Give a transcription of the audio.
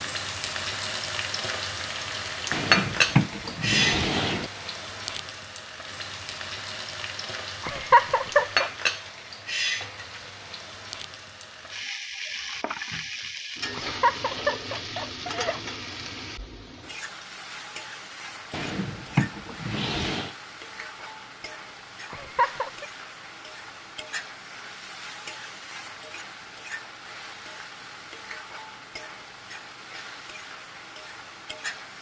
(no speech)